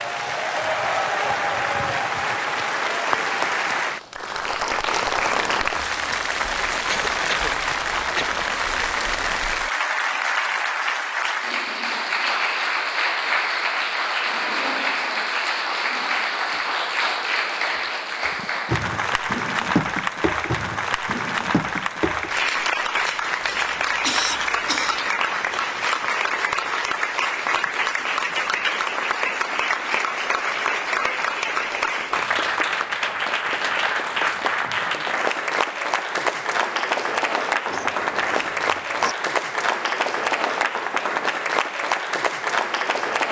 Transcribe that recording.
(no speech)